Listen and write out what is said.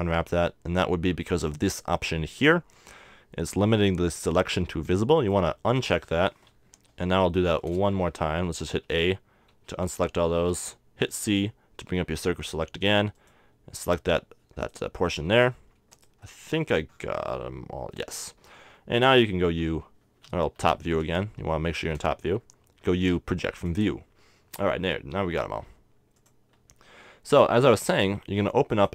unwrap that, and that would be because of this option here. It's limiting the selection to visible. You want to uncheck that, and now I'll do that one more time. Let's just hit A to unselect all those, hit C to bring up your circle select again, and select that portion there. I think I got them all, yes. And now you can go top view again. You want to make sure you're in top view. Go project from view. All right, now we got them all. So as I was saying, you're going to open up